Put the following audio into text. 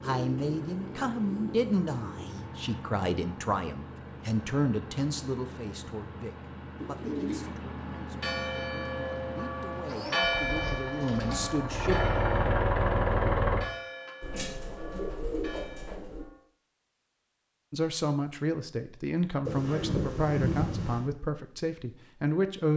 "I made him come, didn't I?" she cried in triumph, and turned a tense little face toward Vic. But the instant her eyes met, the dog leaped away half the width of the room and stood shivering. Are so much real estate, the income from which the proprietor counts upon with perfect safety, and which owes